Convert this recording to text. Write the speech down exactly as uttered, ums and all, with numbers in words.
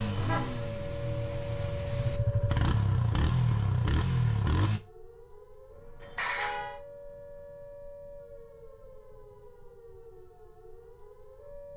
(no speech)